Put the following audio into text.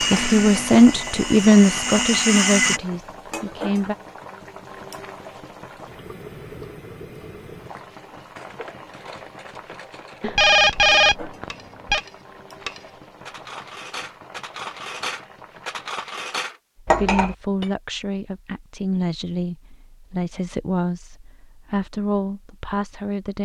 If he were sent to even the Scottish universities, he came back. Feeling the full luxury of acting leisurely, late as it was. After all, the past hurry of the day